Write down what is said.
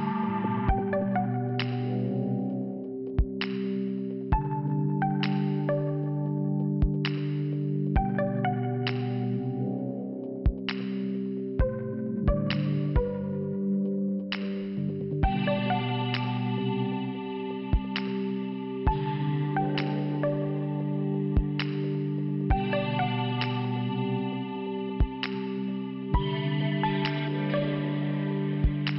(no speech)